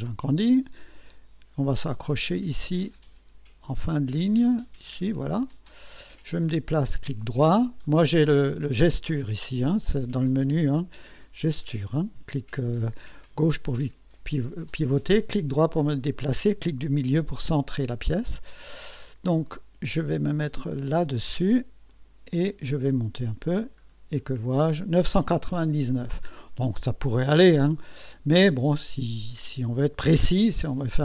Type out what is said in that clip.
J'agrandis. On va s'accrocher ici en fin de ligne. Ici, voilà. Je me déplace, clic droit. Moi, j'ai le gesture ici. Hein, c'est dans le menu. Hein, gesture. Hein, clic gauche pour pivoter. Clic droit pour me déplacer. Clic du milieu pour centrer la pièce. Donc, je vais me mettre là-dessus. Et je vais monter un peu. Et que vois-je? 999. Donc ça pourrait aller, hein. Mais bon, si on veut être précis, si on veut faire